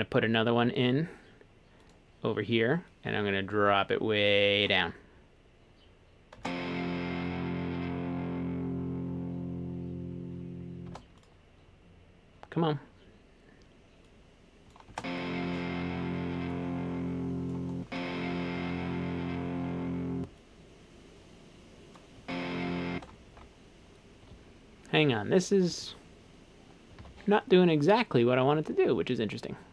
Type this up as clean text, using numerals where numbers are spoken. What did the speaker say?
I put another one in over here, and I'm going to drop it way down. Come on. Hang on, this is not doing exactly what I wanted to do, which is interesting.